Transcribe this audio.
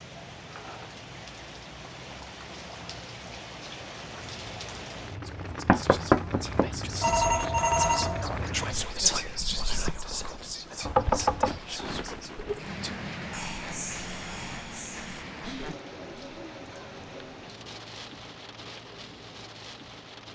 (no speech)